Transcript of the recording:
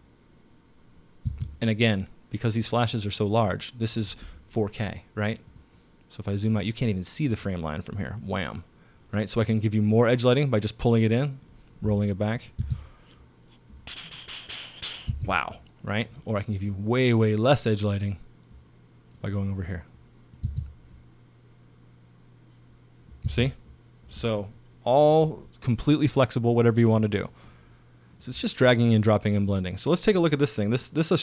And again, because these flashes are so large, this is 4K, right? So if I zoom out, you can't even see the frame line from here. Wham, right? So I can give you more edge lighting by just pulling it in, rolling it back. Wow, right? Or I can give you way, way less edge lighting by going over here. See? So all completely flexible, whatever you want to do. So it's just dragging and dropping and blending. So let's take a look at this thing. This